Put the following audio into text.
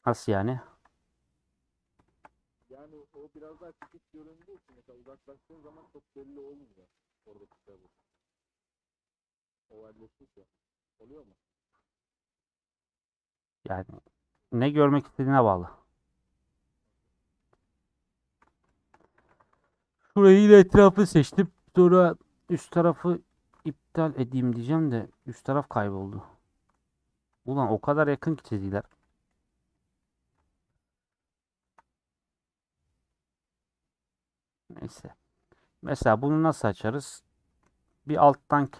Nasıl yani? Yani o biraz daha küçük göründüğü için mesela uzaklaştığın zaman çok belli olmuyor oradaki şey bu. Ovalleşmiş ya. Oluyor mu? Yani ne görmek istediğine bağlı. Şurayı yine etrafı seçtim. Sonra üst tarafı iptal edeyim diyeceğim de üst taraf kayboldu. Ulan o kadar yakın ki çizgiler. Neyse. Mesela bunu nasıl açarız? Bir alttan